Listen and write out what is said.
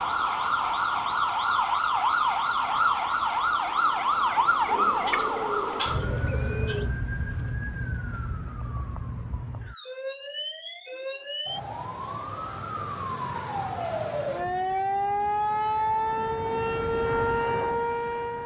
(no speech)